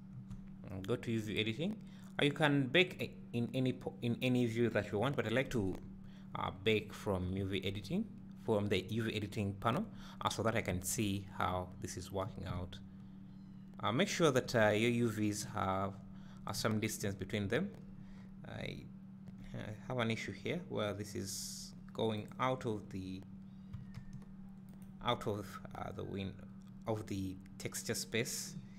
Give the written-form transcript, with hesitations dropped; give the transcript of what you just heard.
Go to view editing. You can bake in any view that you want, but I like to bake from UV editing, from the UV editing panel, so that I can see how this is working out. Make sure that your UVs have some distance between them. I have an issue here where this is going out of the texture space.